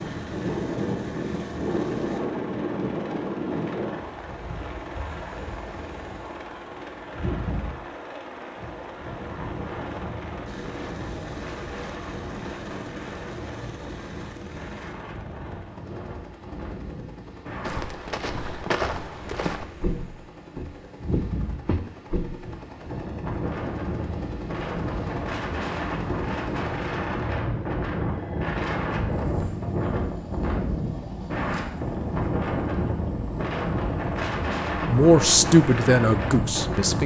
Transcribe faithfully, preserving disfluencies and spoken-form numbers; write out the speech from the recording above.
More stupid than a goose, Bisping.